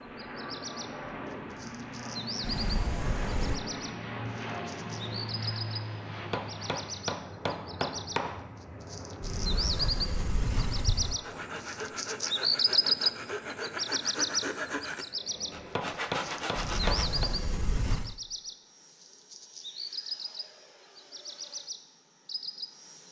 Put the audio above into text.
(no speech)